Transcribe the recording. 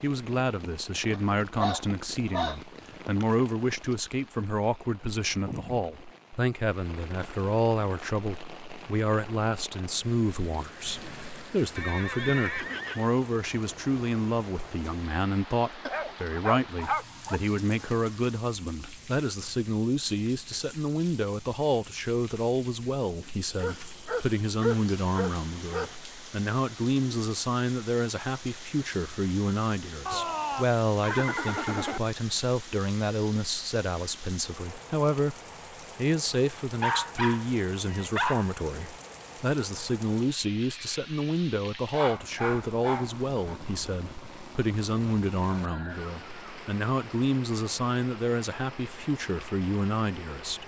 He was glad of this, as she admired Conniston exceedingly, and moreover wished to escape from her awkward position at the Hall. "Thank heaven that after all our trouble we are at last in smooth waters. There's the gong for dinner." Moreover, she was truly in love with the young man, and thought, very rightly, that he would make her a good husband. "That is the signal Lucy used to set in the window at the Hall to show that all was well," he said, putting his unwounded arm round the girl. "And now it gleams as a sign that there is a happy future for you and I, dearest." "Well, I don't think he was quite himself during that illness," said Alice pensively. "However, he is safe for the next 3 years in his reformatory." "That is the signal Lucy used to set in the window at the Hall to show that all was well," he said, putting his unwounded arm round the girl. "And now it gleams as a sign that there is a happy future for you and I, dearest."